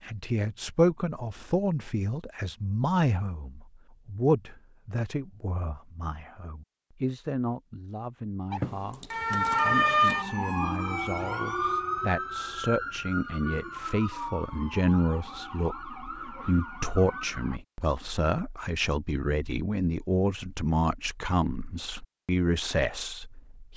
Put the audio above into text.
and he had spoken of Thornfield as my home. Would that it were my home! Is there not love in my heart, and constancy in my resolves? That searching and yet faithful and generous look, you torture me. Well, sir, I shall be ready when the order to march comes. We recess.